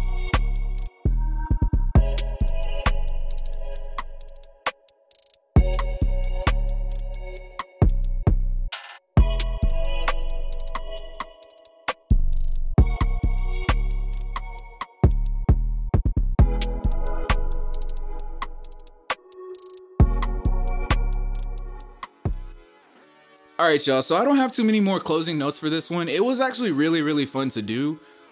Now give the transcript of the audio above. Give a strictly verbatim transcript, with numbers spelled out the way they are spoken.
Alright y'all, so I don't have too many more closing notes for this one. It was actually really, really fun to do.